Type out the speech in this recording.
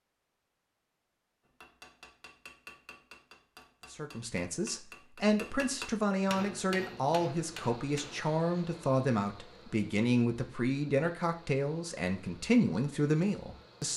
circumstances, and Prince Trevannion exerted all his copious charm to thaw them out, beginning with the pre-dinner cocktails and continuing through the meal.